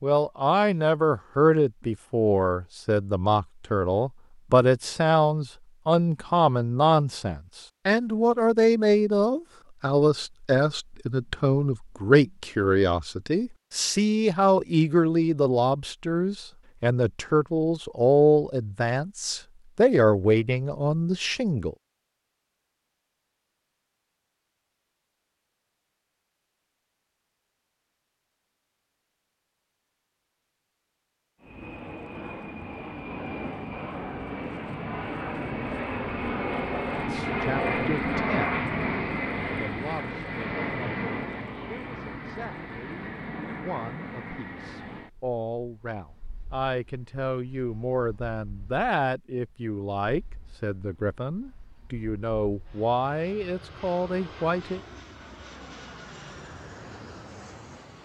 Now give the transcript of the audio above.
"Well, I never heard it before," said the Mock Turtle, "but it sounds uncommon nonsense." "And what are they made of?" Alice asked in a tone of great curiosity. "See how eagerly the lobsters and the turtles all advance. They are waiting on the shingle." Chapter 10. The Lobster Wonder. It was exactly one apiece, all round. "I can tell you more than that, if you like," said the Gryphon. "Do you know why it's called a whiting?"